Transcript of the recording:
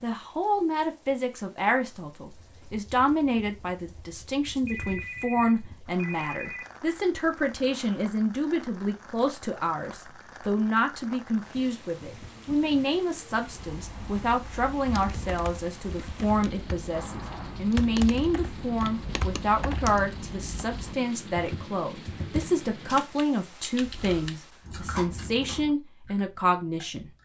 The whole metaphysics of Aristotle is dominated by the distinction between form and matter. This interpretation is indubitably close to ours, though not to be confused with it. We may name a substance without troubling ourselves as to the form it possesses, and we may name the form without regard to the substance that it clothes. This is the coupling of two things, a sensation and a cognition.